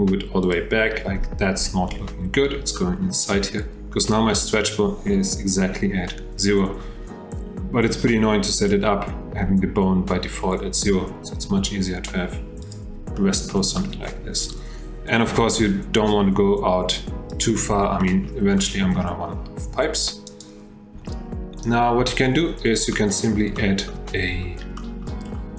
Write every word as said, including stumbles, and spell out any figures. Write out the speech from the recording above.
move it all the way back. Like, that's not looking good. It's going inside here because now my stretch bone is exactly at zero. But it's pretty annoying to set it up, having the bone by default at zero. So it's much easier to have rest pose something like this. And of course, you don't want to go out too far. I mean, eventually I'm gonna run out of pipes. Now what you can do is you can simply add a